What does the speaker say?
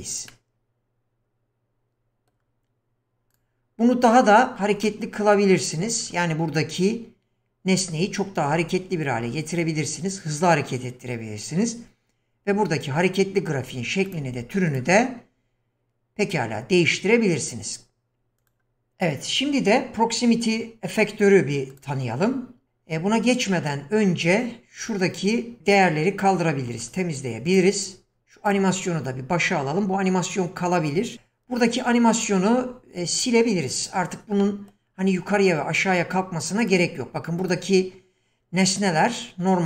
Bunu daha da hareketli kılabilirsiniz. Yani buradaki nesneyi çok daha hareketli bir hale getirebilirsiniz. Hızlı hareket ettirebilirsiniz. Ve buradaki hareketli grafiğin şeklini de türünü de pekala değiştirebilirsiniz. Evet, şimdi de proximity efektörü bir tanıyalım. Buna geçmeden önce şuradaki değerleri kaldırabiliriz, temizleyebiliriz. Şu animasyonu da bir başa alalım. Bu animasyon kalabilir. Buradaki animasyonu silebiliriz. Artık bunun hani yukarıya ve aşağıya kalkmasına gerek yok. Bakın buradaki nesneler normal